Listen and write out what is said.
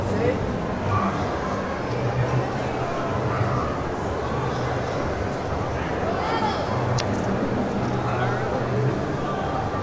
(no speech)